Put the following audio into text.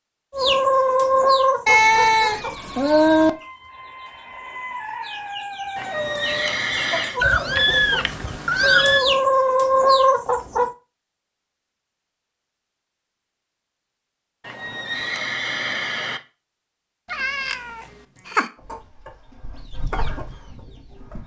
(no speech)